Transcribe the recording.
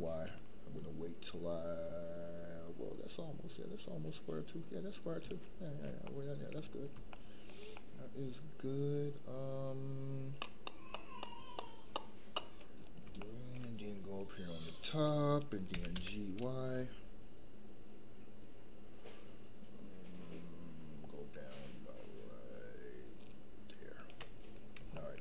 Why? I'm gonna wait till well, that's almost, yeah, that's almost square 2. Yeah, that's square 2. Yeah, that's good. That is good. And then go up here on the top, and then GY. Go down about right there. All right,